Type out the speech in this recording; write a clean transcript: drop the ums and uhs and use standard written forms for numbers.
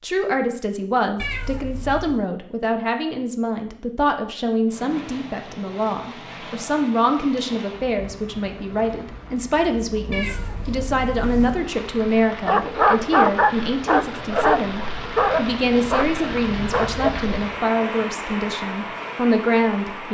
True artist as he was, Dickens seldom wrote without having in his mind the thought of showing some defect in the law, or some wrong condition of affairs which might be righted. In spite of his weakness, he decided on another trip to America, and here, in 1867, he began a series of readings which left him in a far worse condition. "On the ground," he